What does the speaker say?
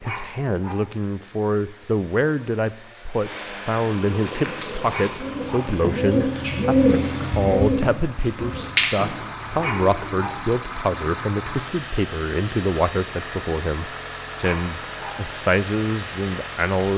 his hand looking for the where did I put found in his hip pocket, soap, lotion, after call, tepid paper stuck. Tom Rockford spilled powder from the twisted paper into the water set before him. Tin, sizes and annals